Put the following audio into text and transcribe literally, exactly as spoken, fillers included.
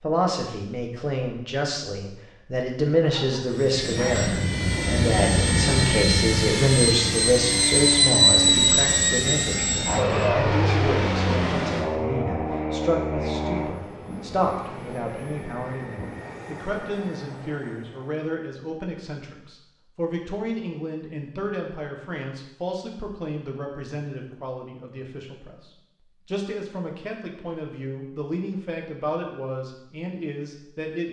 Philosophy may claim justly that it diminishes the risk of error, and that, in some cases, it renders the risk so small as to be practically negligible. These words, Antonina, struck with stupor, stopped without any power to move. They crept in as inferiors, or rather as open eccentrics. For Victorian England and Third Empire France falsely proclaimed the representative quality of the official press. Just as from a Catholic point of view, the leading fact about it was, and is, that it